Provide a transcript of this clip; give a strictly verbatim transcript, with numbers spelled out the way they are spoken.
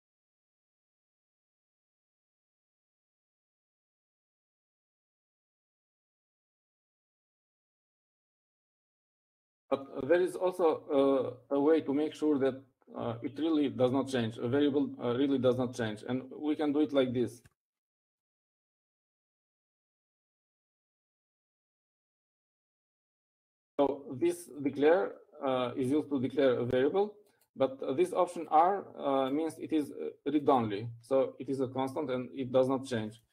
But there is also uh, a way to make sure that uh, it really does not change. A variable uh, really does not change. And we can do it like this. So this declare uh, is used to declare a variable, but this option R uh, means it is read-only. So it is a constant and it does not change.